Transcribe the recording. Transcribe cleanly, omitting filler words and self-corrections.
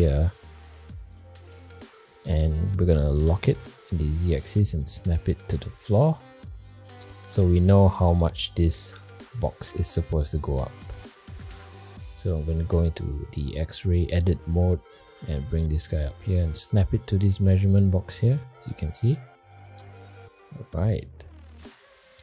here, and we're gonna lock it in the Z-axis and snap it to the floor, so we know how much this box is supposed to go up. So I'm gonna go into the X-ray edit mode and bring this guy up here and snap it to this measurement box here, as you can see. Alright,